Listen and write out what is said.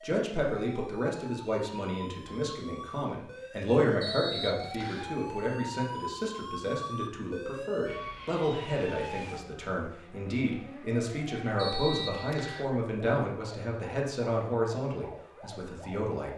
Judge Pepperley put the rest of his wife's money into Temiskaming Common, and Lawyer McCartney got the fever too and put every cent that his sister possessed into Tulip Preferred. Level-headed, I think, was the term. Indeed, in the speech of Mariposa, the highest form of endowment was to have the head set on horizontally, as with a theodolite.